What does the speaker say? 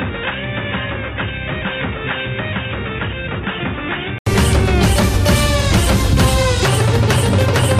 (no speech)